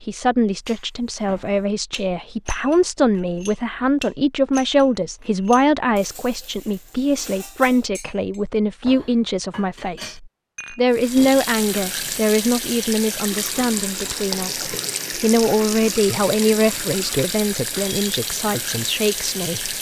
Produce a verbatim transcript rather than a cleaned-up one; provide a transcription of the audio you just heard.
He suddenly stretched himself over his chair. He pounced on me with a hand on each of my shoulders. His wild eyes questioned me fiercely, frantically, within a few inches of my face. There is no anger. There is not even a misunderstanding between us. You know already how any reference to events at Gleninch excites and shakes me.